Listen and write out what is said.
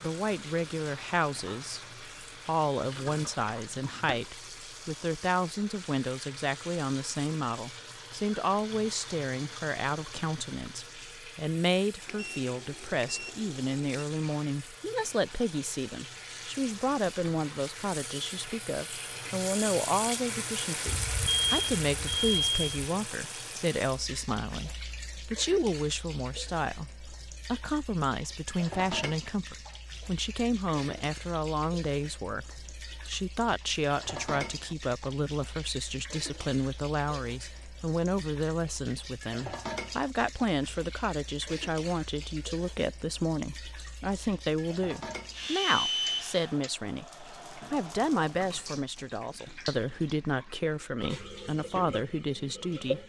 The white regular houses, all of one size and height, with their thousands of windows exactly on the same model, seemed always staring her out of countenance, and made her feel depressed even in the early morning. You must let Peggy see them. She was brought up in one of those cottages you speak of, and will know all their deficiencies. I can make to please Peggy Walker, said Elsie, smiling, but you will wish for more style, a compromise between fashion and comfort. When she came home after a long day's work, she thought she ought to try to keep up a little of her sister's discipline with the Lowrys, and went over their lessons with them. I've got plans for the cottages which I wanted you to look at this morning. I think they will do. Now, said Miss Rennie, I have done my best for Mr. Dalzell, a mother who did not care for me, and a father who did his duty